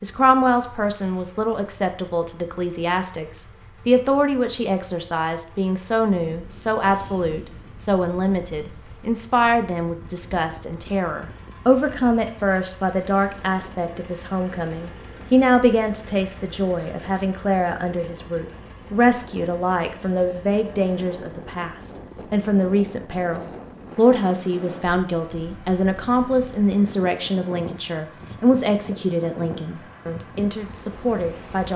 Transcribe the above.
As Cromwell's person was little acceptable to the ecclesiastics, the authority which he exercised, being so new, so absolute, so unlimited, inspired them with disgust and terror. Overcome at first by the dark aspect of this homecoming, he now began to taste the joy of having Clara under his roof, rescued alike from those vague dangers of the past and from the recent peril. Lord Hussey was found guilty as an accomplice in the insurrection of Lincolnshire, and was executed at Lincoln. Entered supported by John